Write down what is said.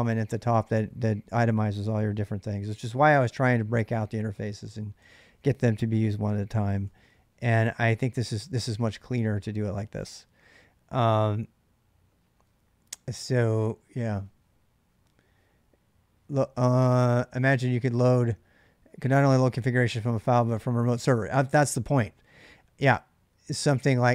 comment at the top that itemizes all your different things, which is why I was trying to break out the interfaces and get them to be used one at a time. And I think this is much cleaner to do it like this. So yeah, imagine you could not only load configuration from a file, but from a remote server. That's the point. Yeah, something like